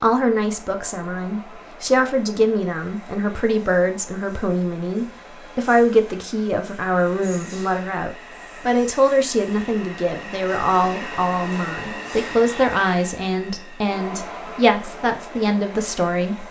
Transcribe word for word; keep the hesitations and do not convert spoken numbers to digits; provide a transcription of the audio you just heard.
All her nice books are mine. She offered to give me them, and her pretty birds, and her pony Minnie, if I would get the key of our room and let her out. But I told her she had nothing to give. They were all, all mine." They closed their eyes and, and, yes, that's the end of the story.